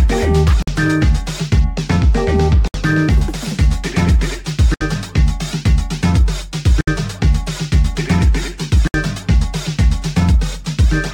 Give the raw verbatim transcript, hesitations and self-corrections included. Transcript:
(no speech)